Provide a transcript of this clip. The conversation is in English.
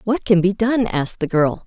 "What can be done?" asked the girl.